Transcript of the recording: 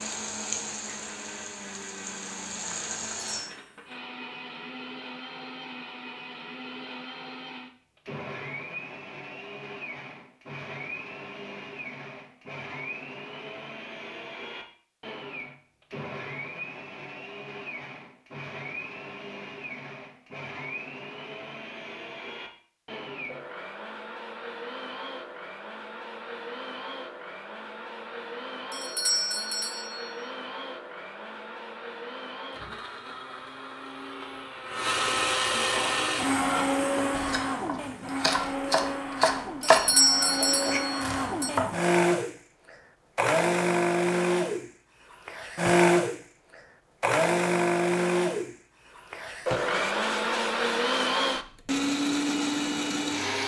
(no speech)